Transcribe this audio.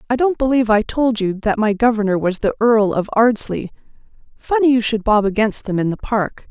I don't believe I told you that my governor was the Earl of Ardsley. Funny you should bob against them in the park.